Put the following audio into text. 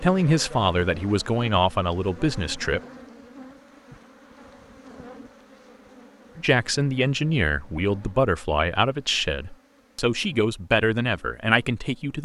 telling his father that he was going off on a little business trip. Jackson, the engineer, wheeled the butterfly out of its shed. "So she goes better than ever, and I can take you to